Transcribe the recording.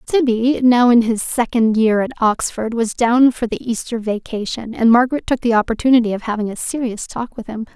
Tibby, now in his second year at Oxford, was down for the Easter vacation, and Margaret took the opportunity of having a serious talk with him.